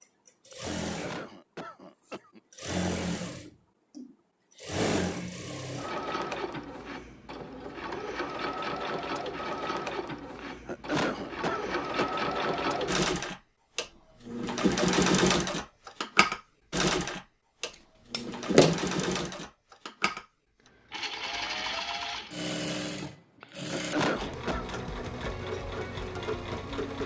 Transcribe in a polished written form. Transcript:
(no speech)